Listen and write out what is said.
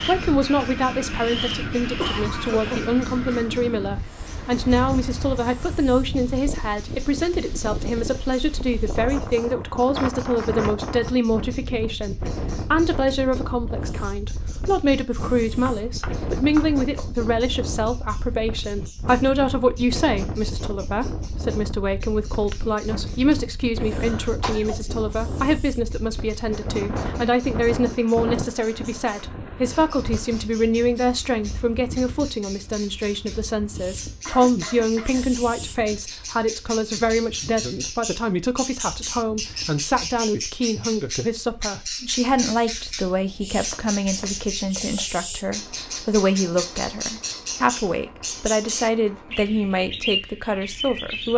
Wakem was not without this parenthetic vindictiveness toward the uncomplimentary Miller, and now Mrs Tulliver had put the notion into his head, it presented itself to him as a pleasure to do the very thing that would cause Mr Tulliver the most deadly mortification, and a pleasure of a complex kind, not made up of crude malice, but mingling with it the relish of self-approbation. "I've no doubt of what you say, Mrs Tulliver," said Mr Wakem with cold politeness. "You must excuse me for interrupting you, Mrs Tulliver. I have business that must be attended to, and I think there is nothing more necessary to be said." His faculties seemed to be renewing their strength from getting a footing on this demonstration of the senses. Tom's young pink and white face had its colours very much deadened by the time he took off his hat at home and sat down with keen hunger to his supper. She hadn't liked the way he kept coming into the kitchen to instruct her, or the way he looked at her. Half awake, but I decided that he might take the cutter's silver.